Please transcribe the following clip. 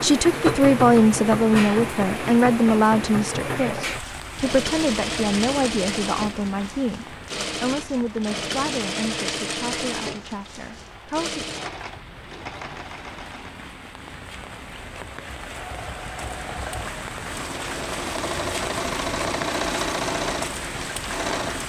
She took the 3 volumes of Evelina with her and read them aloud to Mr. Crisp, who pretended that he had no idea who the author might be, and listened with the most flattering interest to chapter after chapter.